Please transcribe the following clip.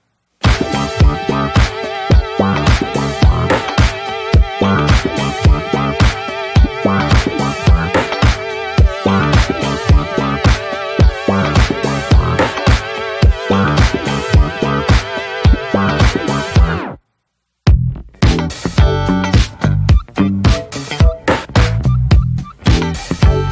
(no speech)